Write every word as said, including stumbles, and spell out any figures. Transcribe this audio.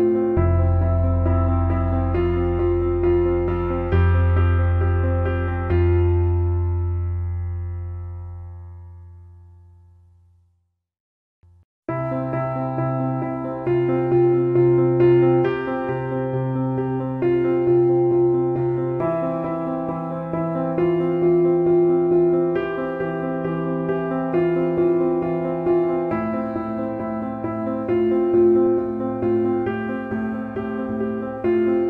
(no speech)